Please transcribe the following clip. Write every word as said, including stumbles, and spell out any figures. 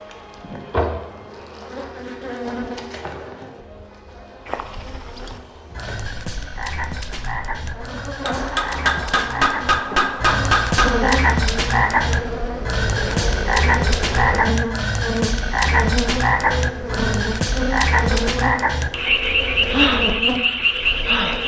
(no speech)